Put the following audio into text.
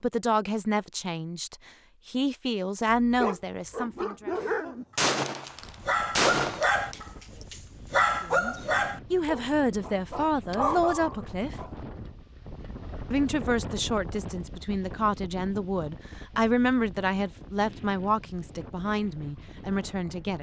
But the dog has never changed. He feels and knows there is something dreadful. You have heard of their father, Lord Uppercliff? Having traversed the short distance between the cottage and the wood, I remembered that I had left my walking stick behind me and returned to get it.